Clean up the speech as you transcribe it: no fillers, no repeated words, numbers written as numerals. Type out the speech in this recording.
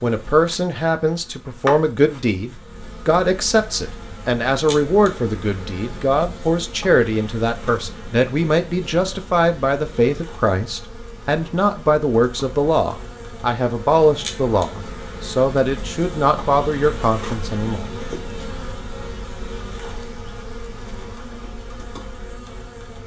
When a person happens to perform a good deed, God accepts it, and as a reward for the good deed, God pours charity into that person, that we might be justified by the faith of Christ, and not by the works of the law. I have abolished the law, so that it should not bother your conscience anymore.